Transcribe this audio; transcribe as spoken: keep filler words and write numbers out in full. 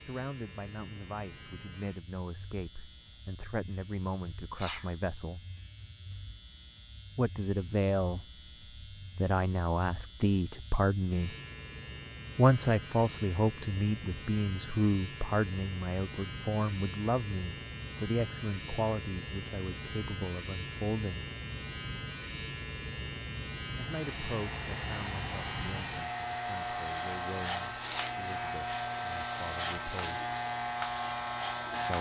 surrounded by mountains of ice which admit of no escape, and threaten every moment to crush my vessel. What does it avail that I now ask thee to pardon me? Once I falsely hoped to meet with beings who, pardoning my outward form, would love me for the excellent qualities which I was capable of unfolding. As night approached, I found myself at the entrance of the cemetery where William, Elizabeth, and my father reposed.